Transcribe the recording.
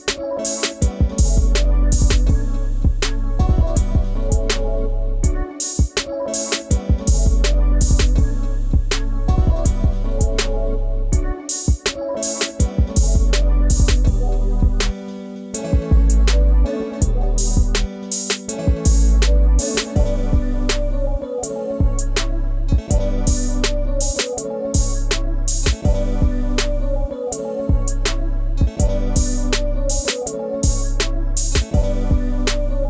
(no speech)